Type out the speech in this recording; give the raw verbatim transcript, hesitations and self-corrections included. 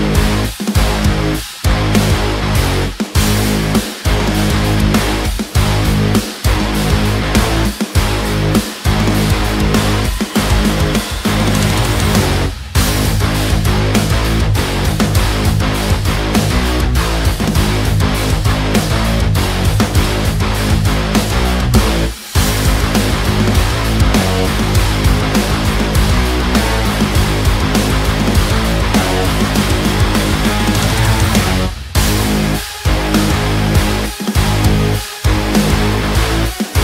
(no speech)